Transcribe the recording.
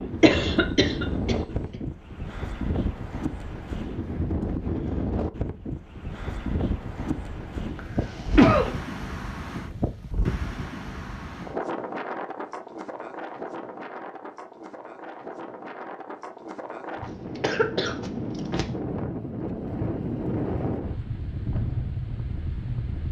(no speech)